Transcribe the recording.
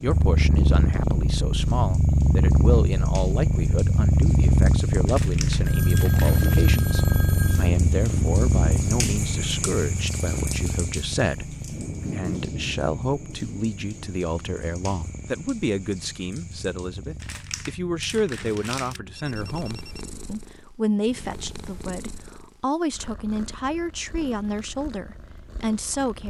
Your portion is unhappily so small that it will in all likelihood undo the effects of your loveliness and amiable qualifications. I am therefore by no means discouraged by what you have just said, and shall hope to lead you to the altar ere long." "That would be a good scheme," said Elizabeth, "if you were sure that they would not offer to send her home." When they fetched the wood, always took an entire tree on their shoulder, and so carried